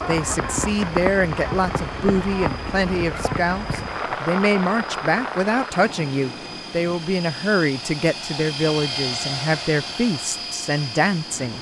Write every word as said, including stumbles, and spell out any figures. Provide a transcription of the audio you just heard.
they succeed there and get lots of booty and plenty of scalps, they may march back without touching you. They will be in a hurry to get to their villages and have their feasts and dancing.